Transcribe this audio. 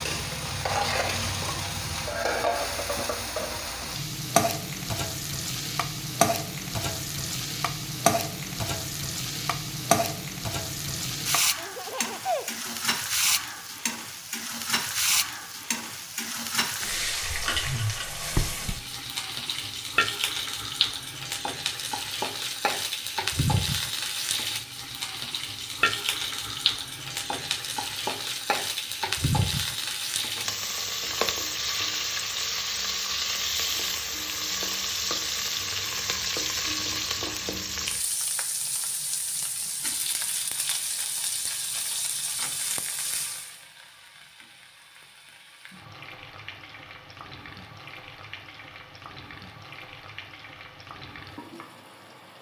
(no speech)